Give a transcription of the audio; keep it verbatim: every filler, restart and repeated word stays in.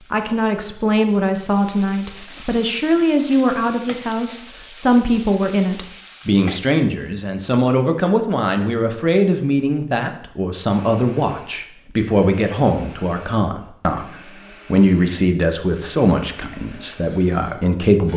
I cannot explain what I saw tonight, but as surely as you were out of this house, some people were in it. Being strangers and somewhat overcome with wine, we are afraid of meeting that or some other watch before we get home to our Khan. When you received us with so much kindness that we are incapable